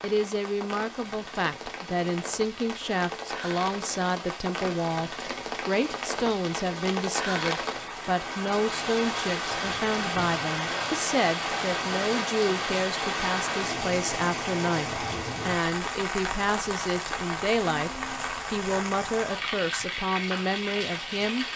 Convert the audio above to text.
It is a remarkable fact that in sinking shafts alongside the temple wall great stones have been discovered, but no stone chips are found by them. It is said that no Jew cares to pass this place after night, and if he passes it in daylight he will mutter a curse upon the memory of him